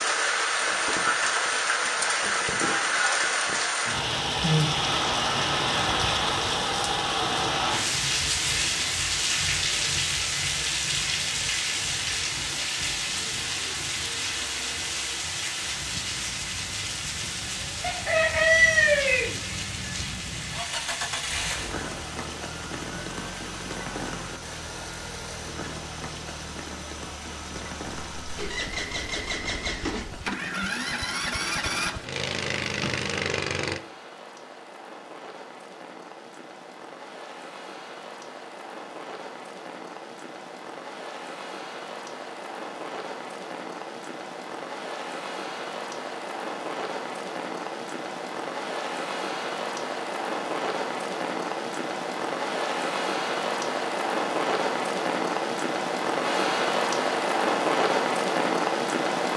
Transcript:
(no speech)